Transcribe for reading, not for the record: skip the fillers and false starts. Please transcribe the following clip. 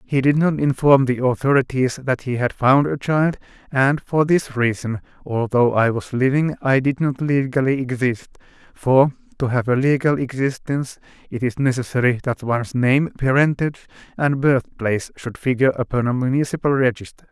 He did not inform the authorities that he had found a child, and for this reason, although I was living, I did not legally exist, for to have a legal existence, it is necessary that one's name, parentage, and birthplace should figure upon a municipal register.